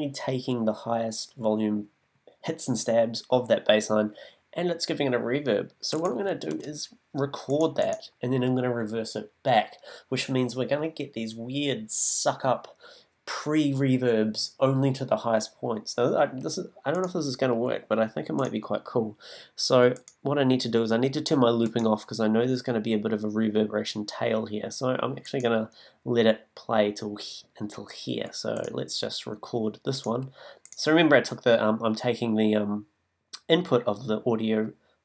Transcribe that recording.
taking the highest volume hits and stabs of that bass line, and it's giving it a reverb. So what I'm going to do is record that, and then I'm going to reverse it back, which means we're going to get these weird suck up pre-reverbs only to the highest points. Now, I don't know if this is going to work, but I think it might be quite cool. So what I need to do is I need to turn my looping off, because I know there's going to be a bit of a reverberation tail here. So I'm actually going to let it play until here. So let's just record this one. So remember, I took the I'm taking the input of the audio